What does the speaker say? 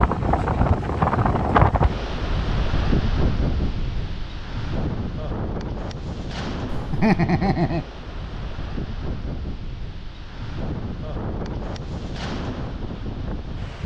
(no speech)